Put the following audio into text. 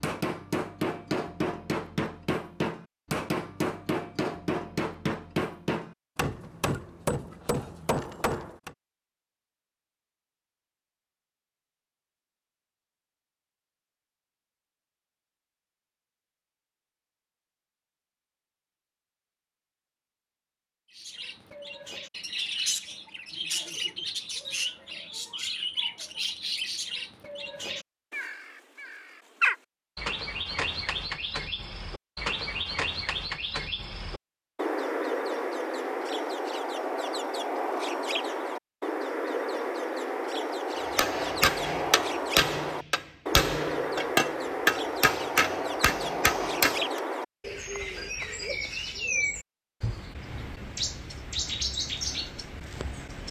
(no speech)